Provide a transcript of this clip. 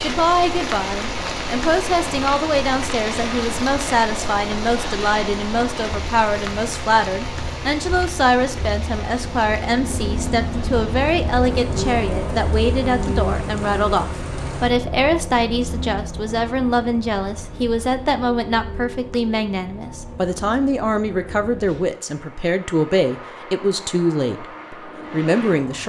Goodbye, goodbye. And protesting all the way downstairs that he was most satisfied and most delighted and most overpowered and most flattered, Angelo Cyrus Bentham, Esquire, M.C. stepped into a very elegant chariot that waited at the door and rattled off. But if Aristides the Just was ever in love and jealous, he was at that moment not perfectly magnanimous. By the time the army recovered their wits and prepared to obey, it was too late. Remembering the